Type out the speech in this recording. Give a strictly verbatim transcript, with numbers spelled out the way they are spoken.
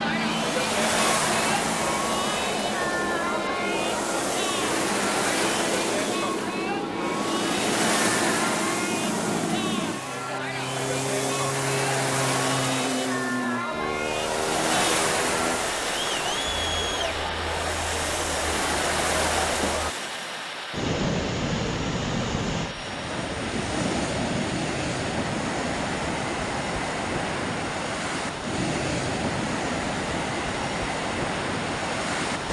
(no speech)